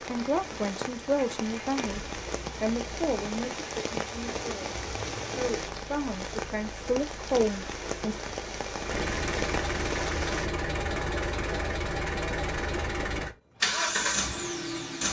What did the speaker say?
And Brock went to his well to move barrels, and the poor were never put into the field, so its barns were found full of coal and